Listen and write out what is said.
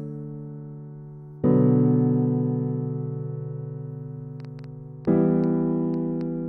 (no speech)